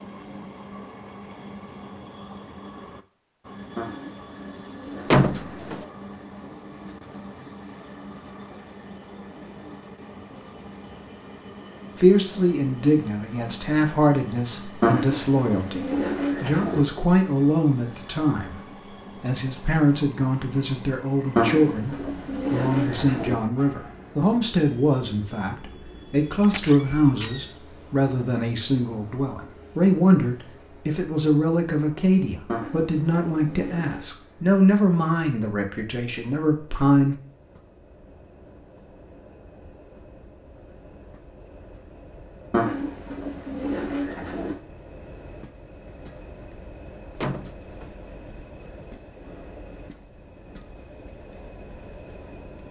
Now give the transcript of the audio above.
Fiercely indignant against half-heartedness and disloyalty, Jock was quite alone at the time, as his parents had gone to visit their older children along the St. John River. The homestead was, in fact, a cluster of houses rather than a single dwelling. Ray wondered if it was a relic of Acadia, but did not like to ask. No, never mind the reputation, never pine.